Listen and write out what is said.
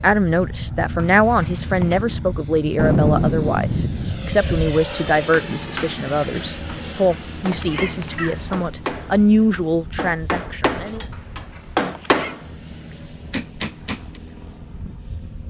Adam noticed that from now on his friend never spoke of Lady Arabella otherwise, except when he wished to divert the suspicion of others. For, you see, this is to be a somewhat unusual transaction, and it...